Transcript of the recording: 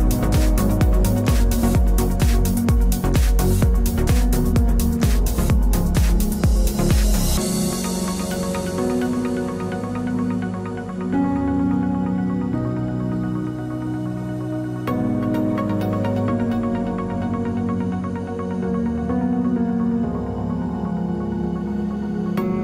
(no speech)